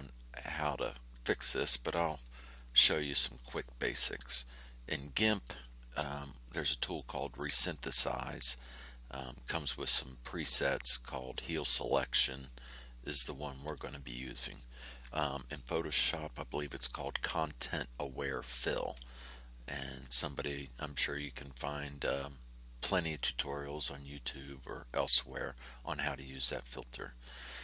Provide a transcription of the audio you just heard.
how to fix this, but I'll show you some quick basics. In GIMP, there's a tool called Resynthesize. Comes with some presets called Heal Selection is the one we're going to be using. In Photoshop, I believe it's called Content Aware Fill. And I'm sure you can find plenty of tutorials on YouTube or elsewhere on how to use that filter.